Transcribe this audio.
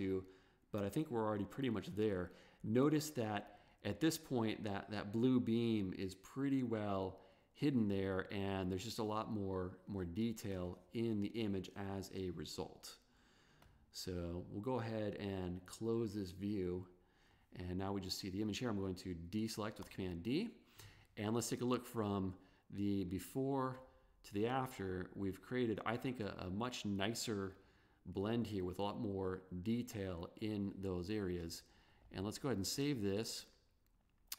to, but I think we're already pretty much there. Notice that at this point, that blue beam is pretty well hidden there, and there's just a lot more detail in the image as a result. So we'll go ahead and close this view, and now we just see the image here. I'm going to deselect with Command D, and let's take a look from the before to the after. We've created, I think, a much nicer blend here with a lot more detail in those areas. And let's go ahead and save this.